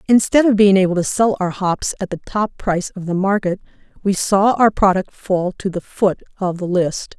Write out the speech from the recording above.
Instead of being able to sell our hops at the top price of the market, we saw our product fall to the foot of the list.